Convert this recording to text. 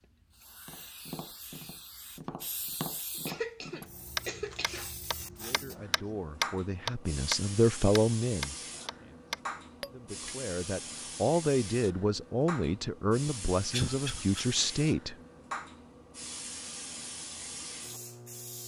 A door for the happiness of their fellow men. They declare that all they did was only to earn the blessings of a future state.